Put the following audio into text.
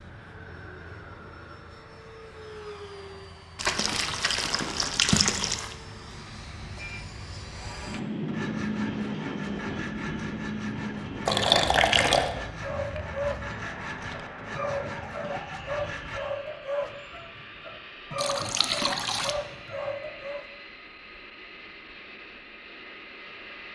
(no speech)